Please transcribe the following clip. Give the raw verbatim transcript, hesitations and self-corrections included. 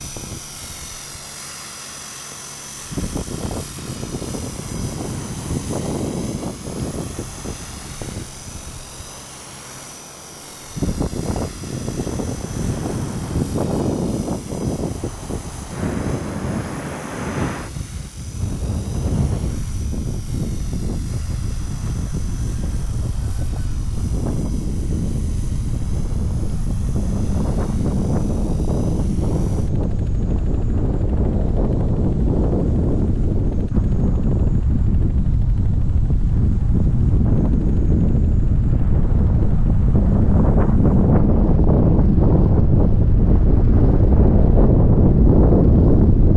(no speech)